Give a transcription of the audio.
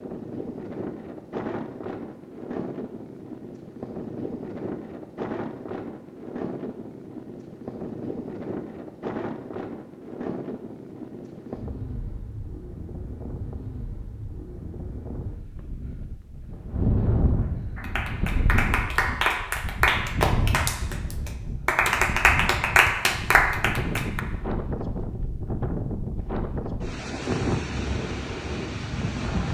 (no speech)